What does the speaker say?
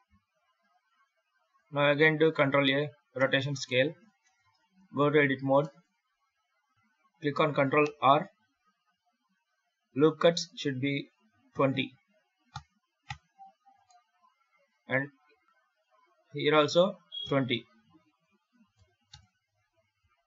Now again do Ctrl A, rotation scale, go to edit mode, click on Ctrl R, loop cuts should be 20, and here also 20.